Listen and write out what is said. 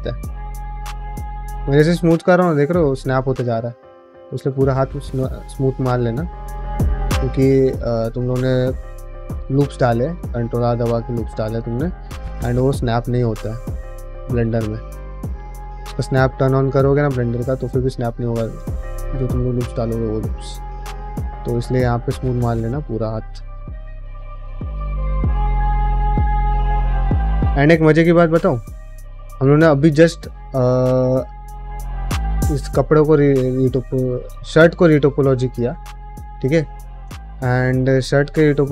सकता है। मैं जैसे स्मूथ कर रहा हूँ, देख रहे हो स्नैप होते जा रहा है, तो इसलिए पूरा हाथ स्मूथ मार लेना, क्योंकि तुम लोगों ने लूप्स डाले, कंट्रोल आर दबा के लूप्स डाले तुमने, एंड वो स्नैप नहीं होता है ब्लेंडर में। उसका स्नैप टर्न ऑन करोगे ना ब्लेंडर का, तो फिर भी स्नैप नहीं होगा जो तुम लोग लूप्स डालोगे वो लूप्स। तो इसलिए यहाँ पे स्मूथ मार लेना पूरा हाथ। एंड एक मज़े की बात बताऊँ, हम लोगों ने अभी जस्ट इस कपड़ों को शर्ट को रीटोपोलॉजी किया, ठीक है। एंड शर्ट के